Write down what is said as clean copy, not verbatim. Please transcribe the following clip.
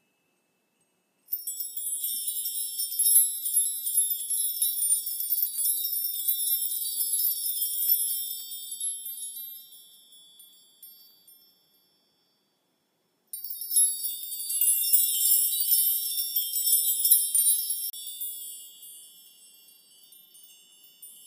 (no speech)